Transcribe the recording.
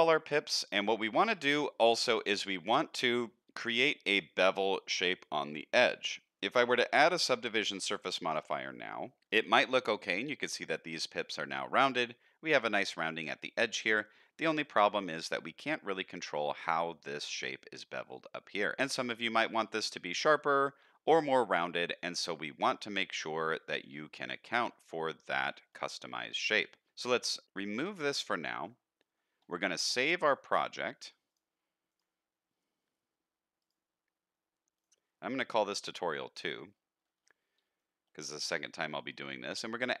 all our pips, and what we want to do also is we want to create a bevel shape on the edge. If I were to add a subdivision surface modifier now, it might look okay, and you can see that these pips are now rounded. We have a nice rounding at the edge here. The only problem is that we can't really control how this shape is beveled up here. And some of you might want this to be sharper or more rounded, and so we want to make sure that you can account for that customized shape. So let's remove this for now. We're going to save our project. I'm going to call this tutorial 2 because it's the second time I'll be doing this. And we're going to